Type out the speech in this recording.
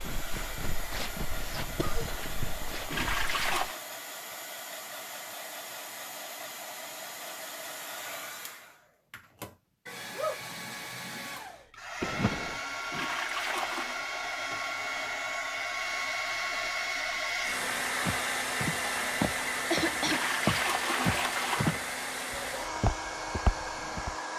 (no speech)